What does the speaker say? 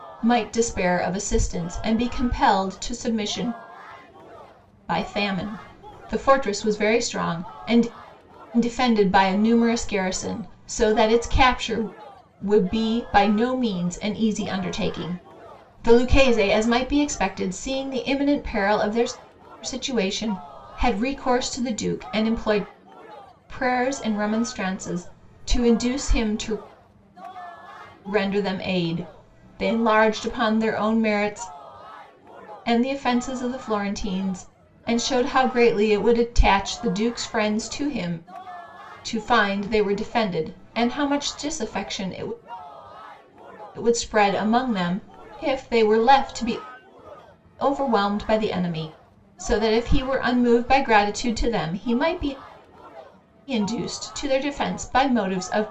might despair of assistance and be compelled to submission by famine. The fortress was very strong and defended by a numerous garrison, so that its capture would be by no means an easy undertaking. The Lucchese, as might be expected, seeing the imminent peril of their situation, had recourse to the Duke and employed prayers and remonstrances to induce him to render them aid. They enlarged upon their own merits and the offences of the Florentines, and showed how greatly it would attach the Duke's friends to him to find they were defended, and how much disaffection it would spread among them if they were left to be overwhelmed by the enemy, so that if he were unmoved by gratitude to them, he might be induced to their defense by motives of